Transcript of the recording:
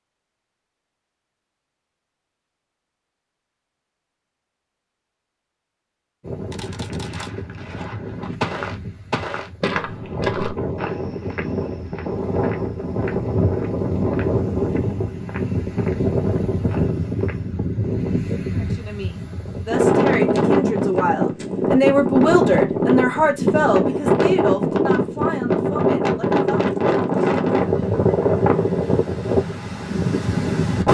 Thus tarried the kindreds a while, and they were bewildered, and their hearts fell, because Theodulf did not fly on the foeman like a falcon.